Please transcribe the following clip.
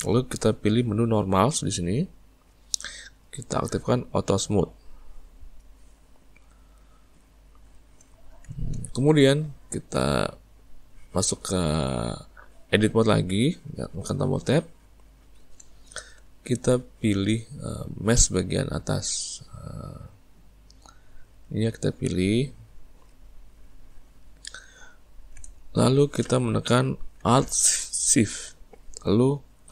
Lalu kita pilih menu normal di sini. Kita aktifkan auto smooth. Kemudian kita masuk ke edit mode lagi, tekan tombol tab. Kita pilih mesh bagian atas. Ini kita pilih. Lalu kita menekan Alt Shift. Lalu